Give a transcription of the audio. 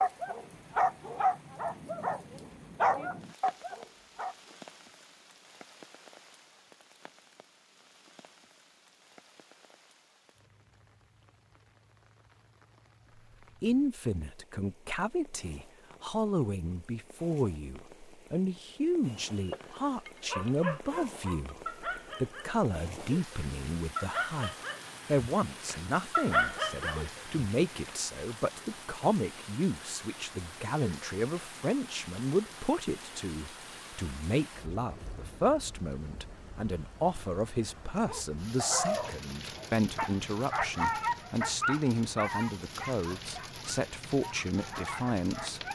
Infinite concavity hollowing before you and hugely arching above you, the colour deepening with the height. There wants nothing, said I, to make it so, but the comic use which the gallantry of a Frenchman would put it to make love the first moment, and an offer of his person the second. Bent interruption, and stealing himself under the clothes, set fortune at defiance.